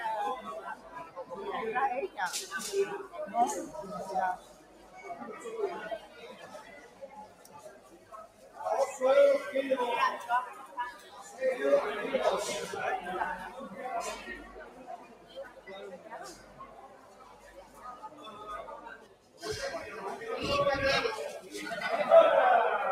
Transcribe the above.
(no speech)